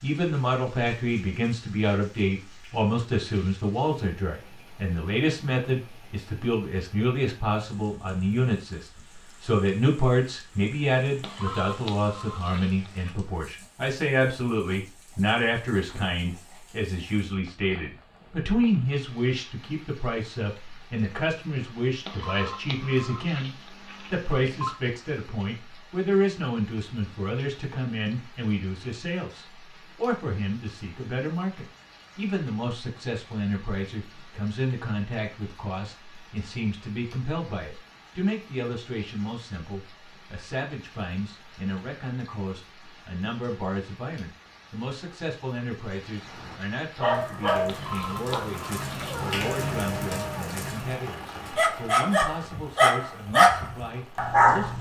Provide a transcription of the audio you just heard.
Even the Model Factory begins to be out of date almost as soon as the walls are dry, and the latest method is to build as nearly as possible on the unit system, so that new parts may be added without the loss of harmony and proportion. I say absolutely, not after his kind, as is usually stated. Between his wish to keep the price up and the customer's wish to buy as cheaply as he can, the price is fixed at a point where there is no inducement for others to come in and reduce his sales, or for him to seek a better market. Even the most successful enterpriser comes into contact with cost and seems to be compelled by it. To make the illustration most simple, a savage finds, in a wreck on the coast, a number of bars of iron. The most successful enterprisers are not found to be those paying lower wages or lower ground rent than their competitors. For one possible source of meat supply, most